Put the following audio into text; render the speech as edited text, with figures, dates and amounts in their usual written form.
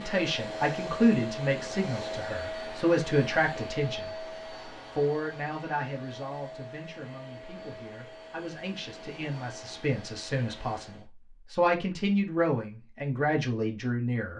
I concluded to make signals to her, so as to attract attention. For, now that I had resolved to venture among the people here, I was anxious to end my suspense as soon as possible. So I continued rowing, and gradually drew nearer.